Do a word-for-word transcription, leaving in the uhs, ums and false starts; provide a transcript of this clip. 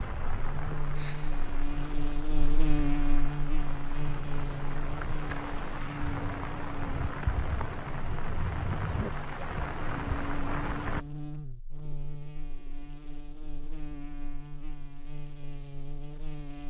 (no speech)